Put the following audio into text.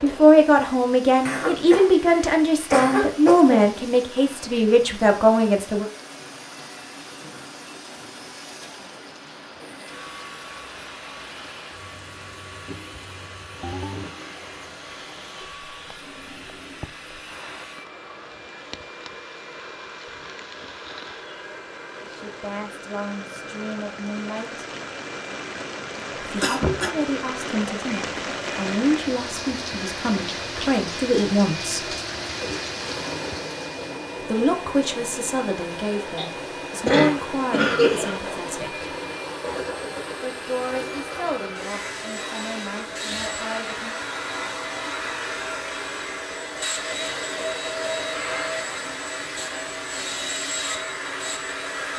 Before he got home again, he had even begun to understand that no man can make haste to be rich without going against the world. She danced along the stream of moonlight. She hadn't already asked him to dinner, and when she last week he was coming, Craig did it at once. The look which Mr. Sutherland gave him was more inquiring than sympathetic. But Dorothy seldom walked in the summer nights in her private.